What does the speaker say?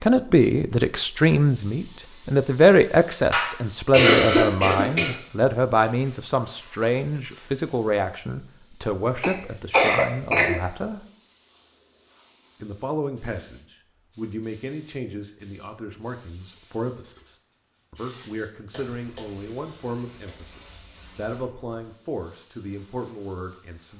Can it be that extremes meet, and that the very excess and splendor of her mind led her by means of some strange physical reaction to worship at the shrine of matter? In the following passage, would you make any changes in the author's markings for emphasis? We are considering only one form of emphasis, that of applying force to the important word and